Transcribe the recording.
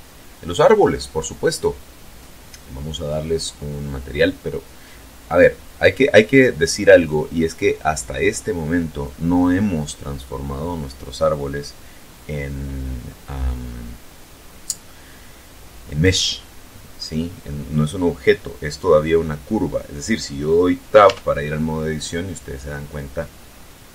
En los árboles, por supuesto. Vamos a darles un material, pero a ver, hay que decir algo, y es que hasta este momento no hemos transformado nuestros árboles en mesh, ¿sí? No es un objeto, es todavía una curva. Es decir, si yo doy Tab para ir al modo de edición y ustedes se dan cuenta,